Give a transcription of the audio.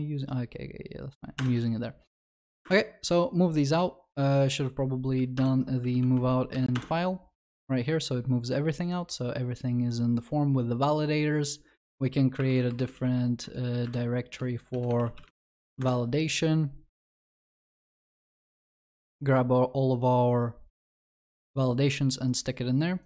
Okay, yeah, that's fine. I'm using it there. Okay, so move these out. Should have probably done the move out in file right here, so it moves everything out, so everything is in the form with the validators. We can create a different directory for validation. Grab all of our validations and stick it in there.